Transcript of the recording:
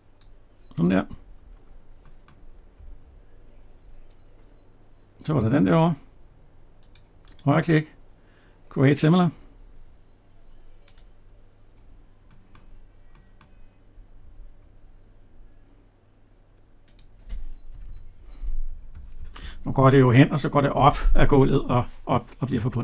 Sådan der. Så var der den derovre. Højre klik. Create similar. Nu går det jo hen, og så går det op af gulvet og bliver forbundet.